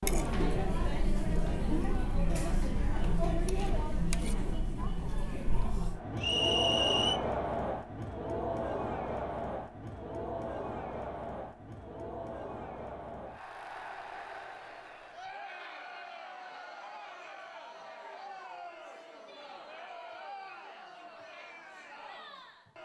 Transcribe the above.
(no speech)